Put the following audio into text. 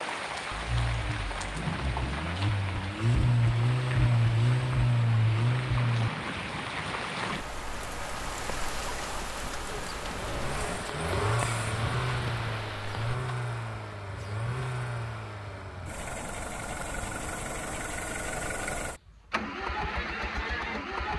(no speech)